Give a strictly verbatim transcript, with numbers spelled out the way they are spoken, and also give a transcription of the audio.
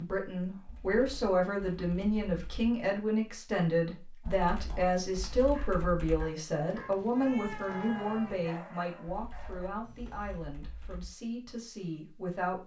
Britain wheresoever the dominion of King Edwin extended, that, as is still proverbially said, a woman with her new born babe might walk throughout the island from sea to sea without